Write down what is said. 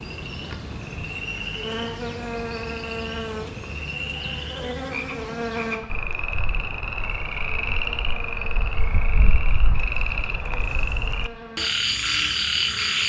(no speech)